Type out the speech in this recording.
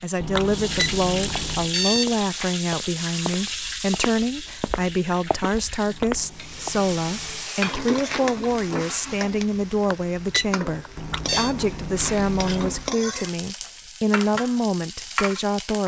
As I delivered the blow, a low laugh rang out behind me, and turning, I beheld Tars-Tarkas, Sola, and 3 or 4 warriors standing in the doorway of the chamber. The object of the ceremony was clear to me. In another moment Dejah Thoris